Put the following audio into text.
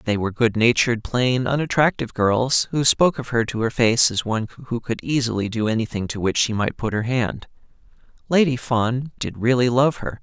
They were good-natured, plain, unattractive girls who spoke of her to her face as one who could easily do anything to which she might put her hand. Lady Fawn did really love her,